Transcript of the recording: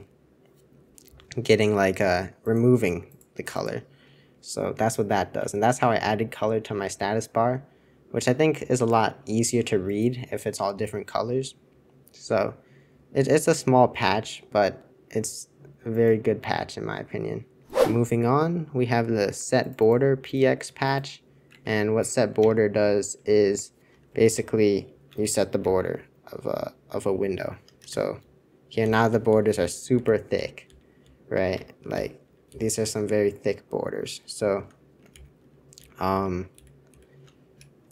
getting like removing the color. So that's what that does, and that's how I added color to my status bar, which I think is a lot easier to read if it's all different colors. So it's a small patch, but it's a very good patch in my opinion. Moving on, we have the set border PX patch, and what set border does is basically you set the border of a window. So here now the borders are super thick, right? Like these are some very thick borders. So